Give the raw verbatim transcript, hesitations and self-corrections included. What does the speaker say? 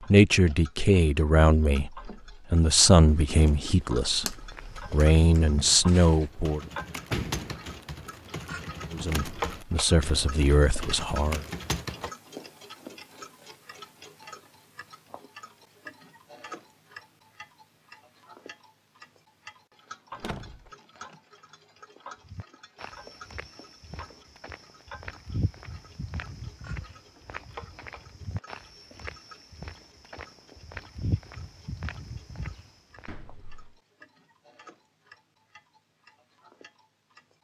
Nature decayed around me, and the sun became heatless. Rain and snow poured. The surface of the earth was hard.